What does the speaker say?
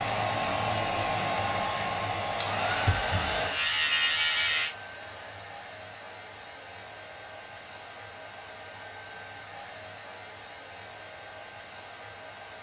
(no speech)